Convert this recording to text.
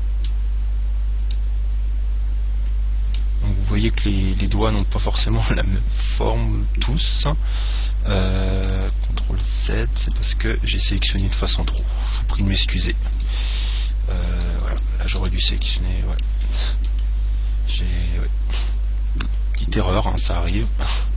Donc vous voyez que les doigts n'ont pas forcément la même forme tous. CTRL Z, c'est parce que j'ai sélectionné de façon trop. Je vous prie de m'excuser. Voilà, là j'aurais dû sélectionner. Ouais. Petite erreur, hein, ça arrive.